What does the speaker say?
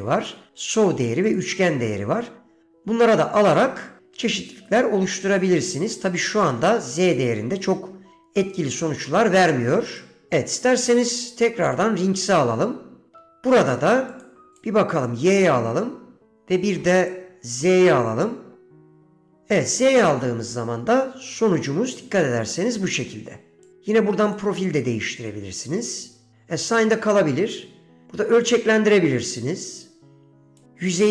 var. SOV değeri ve üçgen değeri var. Bunlara da alarak çeşitlilikler oluşturabilirsiniz. Tabi şu anda Z değerinde çok etkili sonuçlar vermiyor. Evet, isterseniz tekrardan Rings'i alalım. Burada da bir bakalım, Y'yi alalım ve bir de Z'yi alalım. Evet, Z'yi aldığımız zaman da sonucumuz, dikkat ederseniz, bu şekilde. Yine buradan profil de değiştirebilirsiniz. Assign'da kalabilir. Burada ölçeklendirebilirsiniz. Yüzeyi